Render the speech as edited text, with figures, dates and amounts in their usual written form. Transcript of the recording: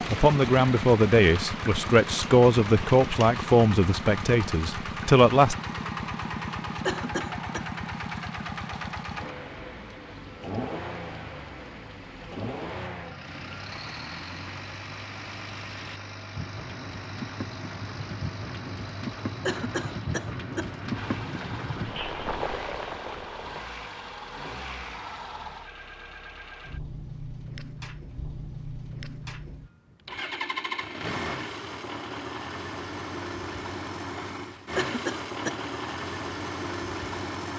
Upon the ground before the dais were stretched scores of the corpse-like forms of the spectators, till at last